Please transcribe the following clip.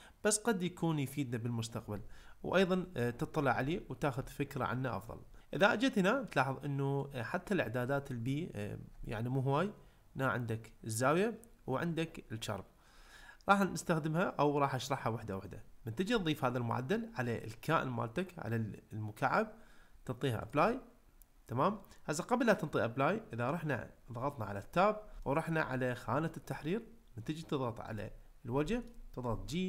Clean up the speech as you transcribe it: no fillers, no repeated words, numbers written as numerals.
بس قد يكون يفيدنا بالمستقبل، وأيضا تطلع عليه وتاخذ فكرة عنه أفضل. إذا أجت هنا تلاحظ أنه حتى الإعدادات البي يعني مو هواي، هنا عندك الزاوية وعندك الشارب، راح نستخدمها أو راح أشرحها واحدة واحدة. من تجي تضيف هذا المعدل على الكائن مالتك على المكعب، تنطيها أبلاي. تمام. هسه قبل لا تنطي أبلاي، إذا رحنا ضغطنا على التاب ورحنا على خانة التحرير، من تجي تضغط على الوجه، تضغط جي